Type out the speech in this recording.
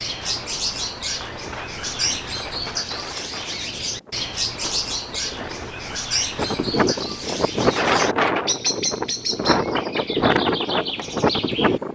(no speech)